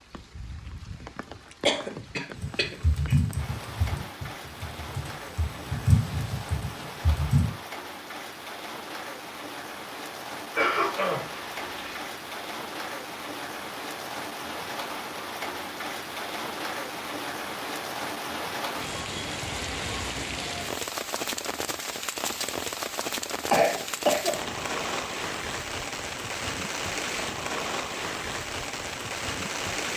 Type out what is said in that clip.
(no speech)